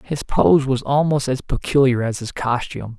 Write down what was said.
His pose was almost as peculiar as his costume.